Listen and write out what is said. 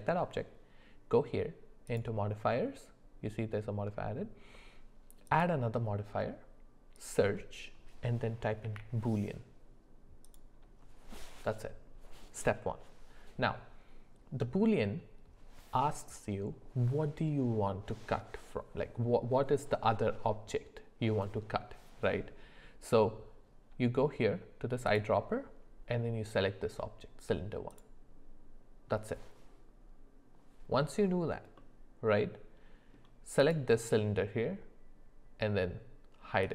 that object, go here into modifiers. You see there's a modifier added. Add another modifier, search, and then type in Boolean. That's it. Step 1. Now, the Boolean asks you, what do you want to cut from? Like, what is the other object you want to cut, right? So you go here to this eyedropper, and then you select this object, cylinder 1. That's it. Once you do that, right, select this cylinder here, and then hide it.